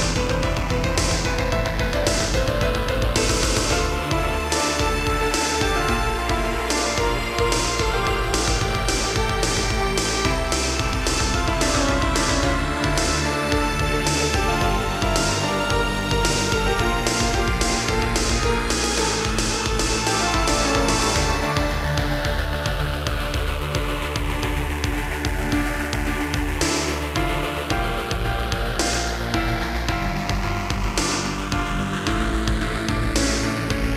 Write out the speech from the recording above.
(no speech)